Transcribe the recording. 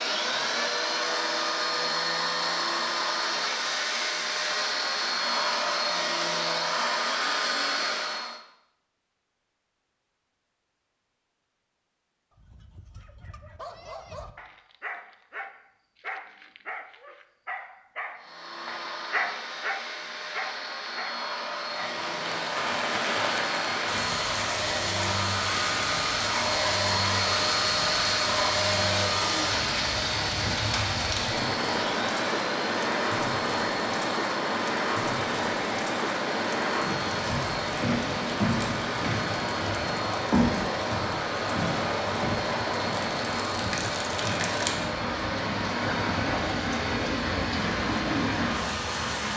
(no speech)